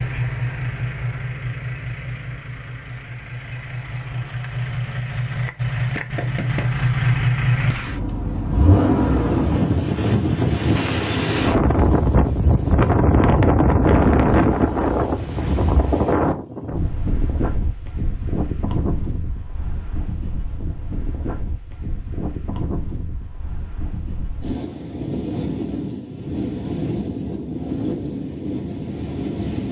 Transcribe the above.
(no speech)